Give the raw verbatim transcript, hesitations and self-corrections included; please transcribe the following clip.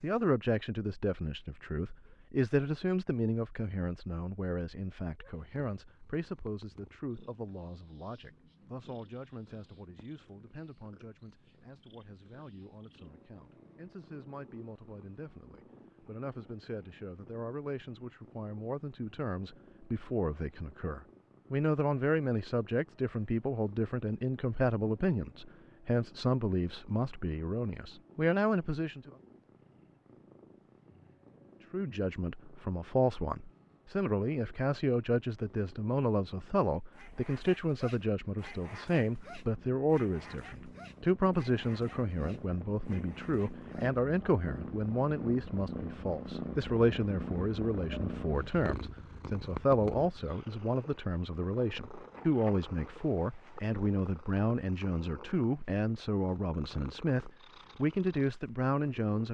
The other objection to this definition of truth is that it assumes the meaning of coherence known, whereas in fact coherence presupposes the truth of the laws of logic. Thus all judgments as to what is useful depend upon judgments as to what has value on its own account. Instances might be multiplied indefinitely, but enough has been said to show that there are relations which require more than two terms before they can occur. We know that on very many subjects different people hold different and incompatible opinions. Hence some beliefs must be erroneous. We are now in a position to true judgment from a false one. Similarly, if Cassio judges that Desdemona loves Othello, the constituents of the judgment are still the same, but their order is different. Two propositions are coherent when both may be true, and are incoherent when one at least must be false. This relation, therefore, is a relation of four terms, since Othello also is one of the terms of the relation. Two always make four, and we know that Brown and Jones are two, and so are Robinson and Smith. We can deduce that Brown and Jones